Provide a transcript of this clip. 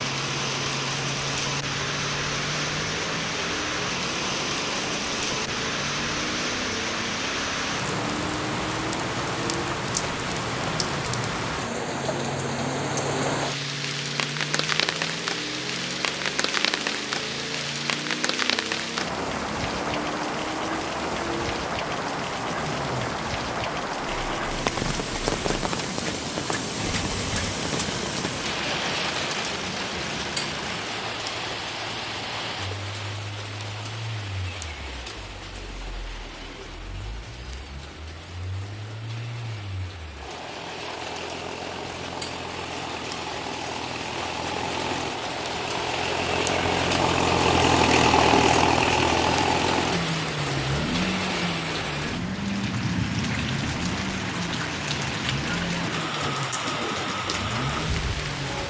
(no speech)